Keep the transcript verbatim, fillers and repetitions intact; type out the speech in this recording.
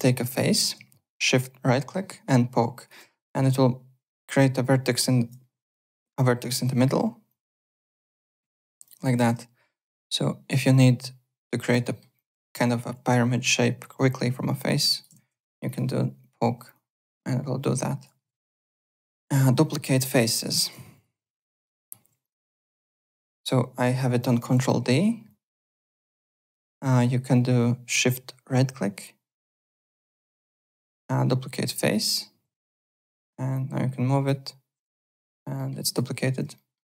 take a face, shift right click and poke, and it will create a vertex in a vertex in the middle, like that. So if you need to create a kind of a pyramid shape quickly from a face, you can do poke and it will do that. Uh, duplicate faces. So I have it on Control D. Uh, you can do shift right click, uh, duplicate face, and now you can move it and it's duplicated.